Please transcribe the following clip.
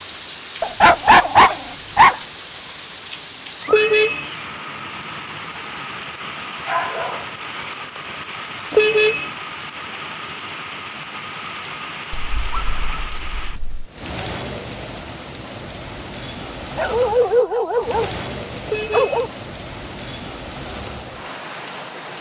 (no speech)